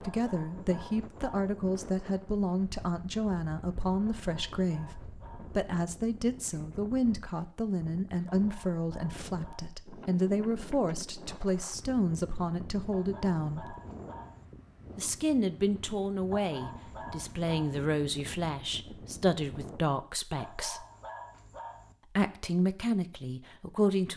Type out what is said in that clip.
Together they heaped the articles that had belonged to Aunt Joanna upon the fresh grave, but as they did so the wind caught the linen and unfurled and flapped it, and they were forced to place stones upon it to hold it down. The skin had been torn away, displaying the rosy flesh, studded with dark specks. Acting mechanically, according to